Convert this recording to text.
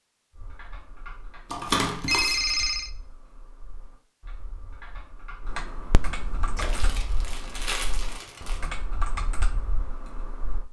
(no speech)